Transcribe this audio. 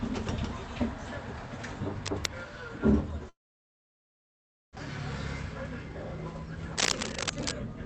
(no speech)